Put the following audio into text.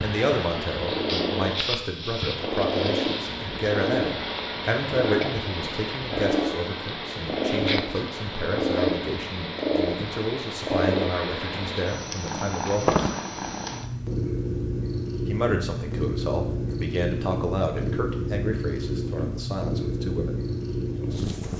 And the other Montero, my trusted brother at the proclamations, Guérillet. Haven't I written that he was taking the guests' overcoats and changing plates in Paris at our legation at the intervals of spying on our refugees there in the time of romance? He muttered something to himself and began to talk aloud in curt, angry phrases, throwing the silence with two women.